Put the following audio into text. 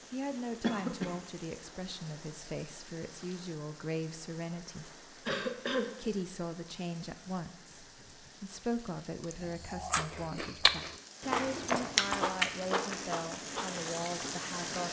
He had no time to alter the expression of his face for its usual grave serenity. Kitty saw the change at once, and spoke of it with her accustomed want of tact. Shadows from the firelight rose and fell on the walls of the half-dark